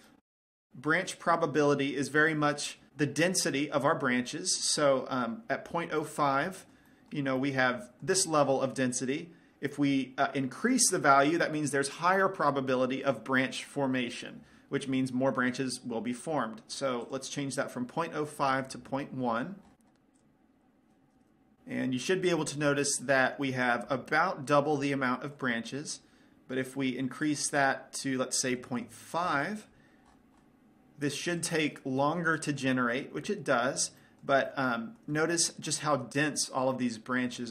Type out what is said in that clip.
branch probability is very much the density of our branches. So at 0.05, we have this level of density. If we increase the value, that means there's higher probability of branch formation, which means more branches will be formed. So let's change that from 0.05 to 0.1. And you should be able to notice that we have about double the amount of branches. But if we increase that to, let's say, 0.5, this should take longer to generate, which it does. But notice just how dense all of these branches